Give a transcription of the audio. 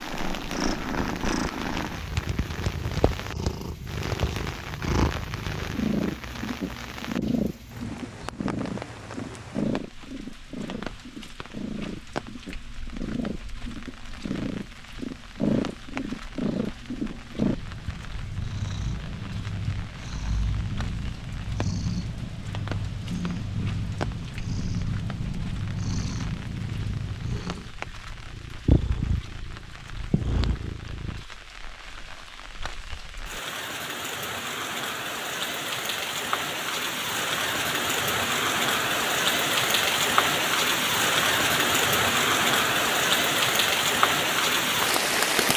(no speech)